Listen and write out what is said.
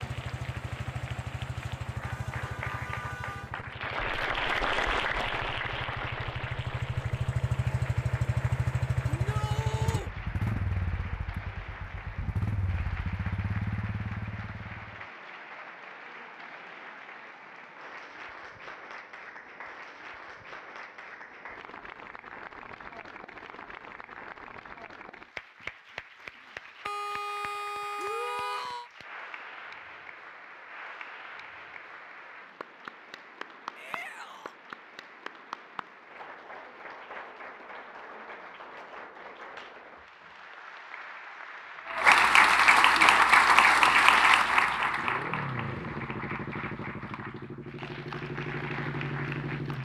(no speech)